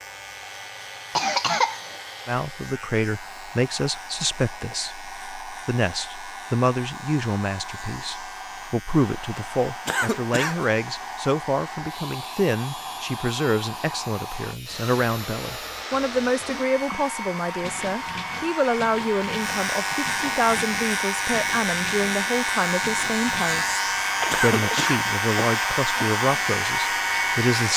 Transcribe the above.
The mouth of the crater makes us suspect this. The nest, the mother's usual masterpiece, will prove it to the full. After laying her eggs, so far from becoming thin, she preserves an excellent appearance and a round belly. One of the most agreeable possible, my dear sir. He will allow you an income of 50,000 livres per annum during the whole time of your stay in Paris. Spreading its sheet over a large cluster of rock roses. It is the